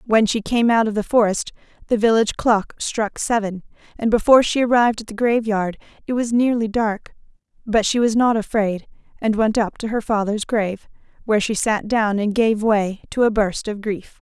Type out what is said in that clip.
When she came out of the forest, the village clock struck 7, and before she arrived at the graveyard it was nearly dark. But she was not afraid, and went up to her father's grave, where she sat down and gave way to a burst of grief.